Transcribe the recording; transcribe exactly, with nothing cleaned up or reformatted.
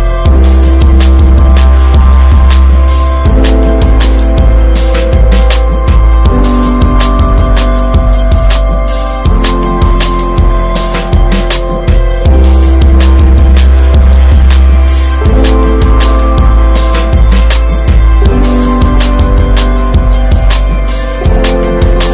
(no speech)